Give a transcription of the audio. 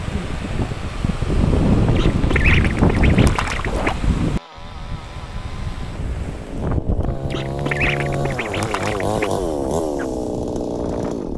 (no speech)